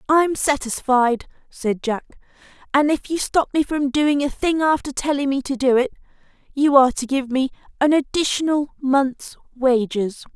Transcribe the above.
"I'm satisfied," said Jack, "and if you stop me from doing a thing after telling me to do it, you are to give me an additional month's wages."